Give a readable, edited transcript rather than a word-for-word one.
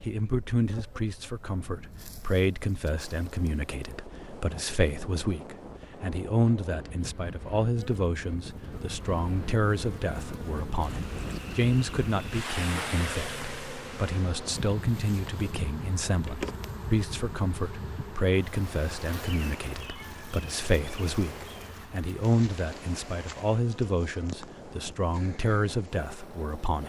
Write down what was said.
He importuned his priests for comfort, prayed, confessed, and communicated, but his faith was weak, and he owned that, in spite of all his devotions, the strong terrors of death were upon him. James could not be king in faith, but he must still continue to be king in semblance. Priests for comfort, prayed, confessed, and communicated, but his faith was weak, and he owned that, in spite of all his devotions, the strong terrors of death were upon him.